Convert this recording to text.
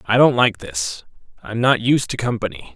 I don't like this. I'm not used to company.